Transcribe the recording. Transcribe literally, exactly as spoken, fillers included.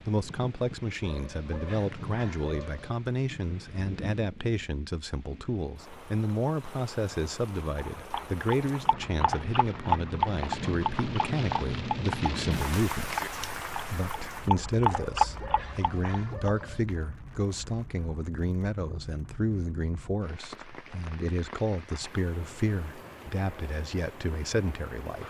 The most complex machines have been developed gradually by combinations and adaptations of simple tools. And the more a process is subdivided, the greater is the chance of hitting upon a device to repeat mechanically the few simple movements. But instead of this, a grim, dark figure goes stalking over the green meadows and through the green forest, and it is called the Spirit of Fear, adapted as yet to a sedentary life.